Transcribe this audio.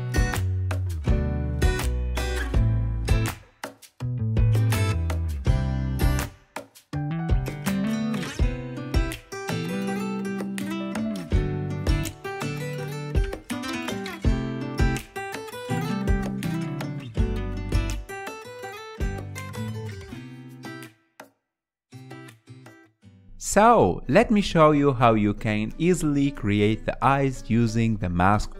So, let me show you how you can easily create the eyes using the mask